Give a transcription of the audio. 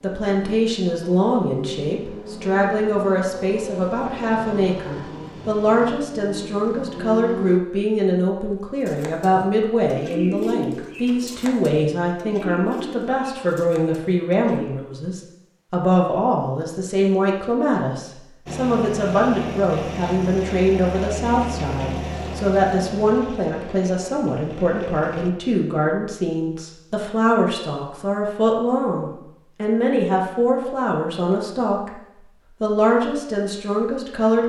The plantation is long in shape, straggling over a space of about half an acre, the largest and strongest colored group being in an open clearing about midway in the length. These two ways, I think, are much the best for growing the free rambling roses. Above all is the same white clematis, some of its abundant growth having been trained over the south side, so that this one plant plays a somewhat important part in two garden scenes. The flower stalks are a foot long, and many have 4 flowers on a stalk. The largest and strongest colored